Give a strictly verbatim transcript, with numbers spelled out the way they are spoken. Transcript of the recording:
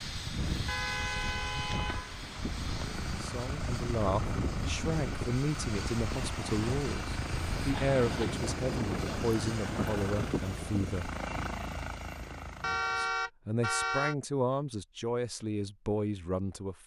Song and a laugh shrank from meeting it in the hospital walls, the air of which was heavy with the poison of cholera and fever. And they sprang to arms as joyously as boys run to a